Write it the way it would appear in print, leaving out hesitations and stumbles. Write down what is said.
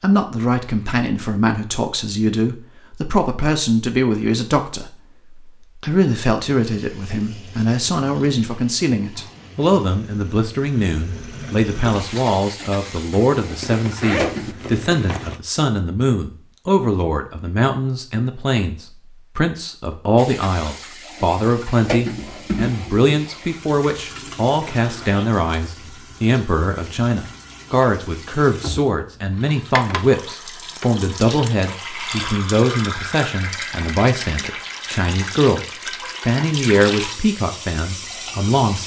I'm not the right companion for a man who talks as you do. The proper person to be with you is a doctor." I really felt irritated with him, and I saw no reason for concealing it. Below them, in the blistering noon, lay the palace walls of the Lord of the Seven Seas, descendant of the sun and the moon, overlord of the mountains and the plains, prince of all the isles, father of plenty, and brilliance before which all cast down their eyes, the Emperor of China. Guards with curved swords and many-thonged whips formed a double head between those in the procession and the bystanders, Chinese girls, fanning the air with peacock fans on long